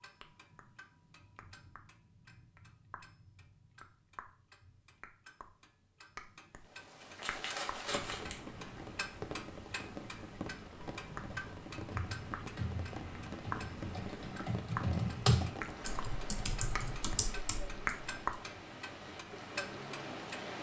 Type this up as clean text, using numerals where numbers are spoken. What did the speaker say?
(no speech)